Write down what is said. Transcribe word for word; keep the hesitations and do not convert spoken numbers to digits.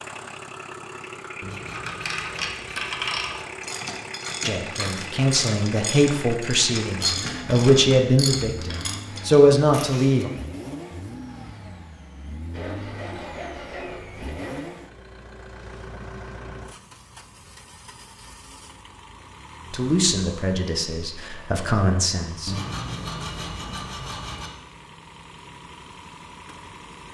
death and canceling the hateful proceedings of which he had been the victim, so as not to leave to loosen the prejudices of common sense.